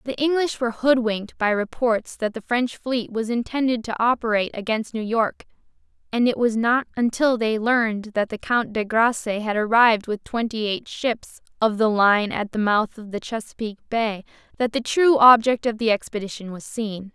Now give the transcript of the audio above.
The English were hoodwinked by reports that the French fleet was intended to operate against New York, and it was not until they learned that the Count de Grasse had arrived with 28 ships of the line at the mouth of the Chesapeake Bay that the true object of the expedition was seen.